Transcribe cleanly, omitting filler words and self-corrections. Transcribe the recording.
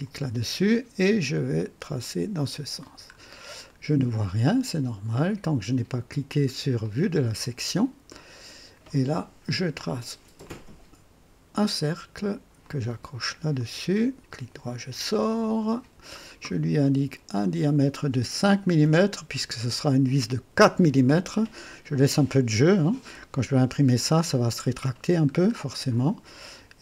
clique là-dessus et je vais tracer dans ce sens. Je ne vois rien, c'est normal, tant que je n'ai pas cliqué sur vue de la section. Et là, je trace un cercle que j'accroche là-dessus. Clic droit, je sors. Je lui indique un diamètre de 5 mm, puisque ce sera une vis de 4 mm. Je laisse un peu de jeu. Hein. Quand je vais imprimer ça, ça va se rétracter un peu, forcément.